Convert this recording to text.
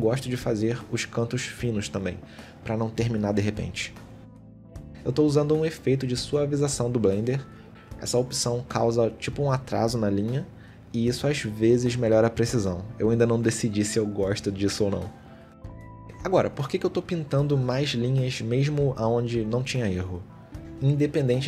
Gosto de fazer os cantos finos também, para não terminar de repente. Eu estou usando um efeito de suavização do Blender. Essa opção causa tipo um atraso na linha e isso às vezes melhora a precisão. Eu ainda não decidi se eu gosto disso ou não. Agora, por que eu estou pintando mais linhas mesmo onde não tinha erro? Independente